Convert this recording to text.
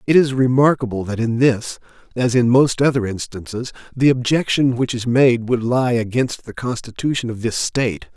It is remarkable that in this, as in most other instances, the objection which is made would lie against the constitution of this state.